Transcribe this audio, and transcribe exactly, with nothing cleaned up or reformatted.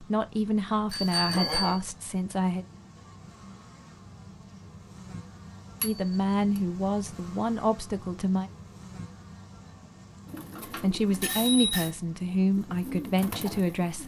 Not even half an hour had passed since I had seen the man who was the one obstacle to my... And she was the only person to whom I could venture to address